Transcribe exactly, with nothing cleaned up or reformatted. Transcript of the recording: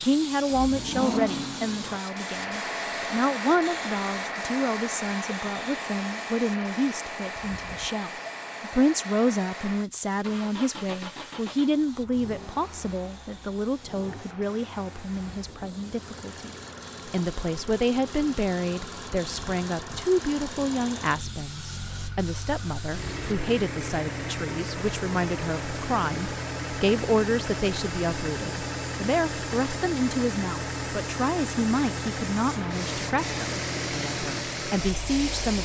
King had a walnut shell ready, and the trial began. Not one of the dogs the two eldest sons had brought with them would in the least fit into the shell. The Prince rose up and went sadly on his way, for he didn't believe it possible that the little toad could really help him in his present difficulty. In the place where they had been buried there sprang up two beautiful young aspens, and the stepmother, who hated the sight of the trees, which reminded her of her crime, gave orders that they should be uprooted. The bear thrust them into his mouth, but try as he might he could not manage to crack them, however, and besieged some of